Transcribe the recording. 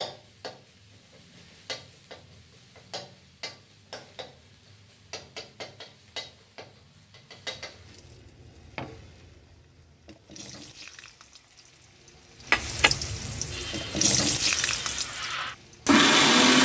(no speech)